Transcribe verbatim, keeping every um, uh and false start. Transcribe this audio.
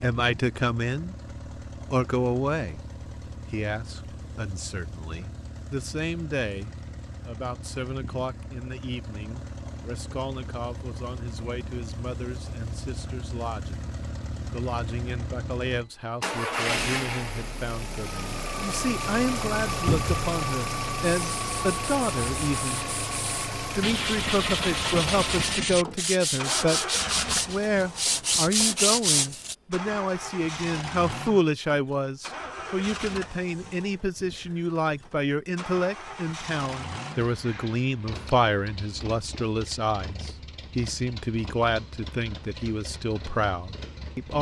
"Am I to come in or go away?" he asked uncertainly. The same day, about seven o'clock in the evening, Raskolnikov was on his way to his mother's and sister's lodging, the lodging in Bakaleyev's house which Razumihin had found for them. "You see, I am glad to look upon her as a daughter, even. Dmitri Prokofitch will help us to go together, but where are you going?" But now I see again how foolish I was, for you can attain any position you like by your intellect and talent. There was a gleam of fire in his lusterless eyes. He seemed to be glad to think that he was still proud.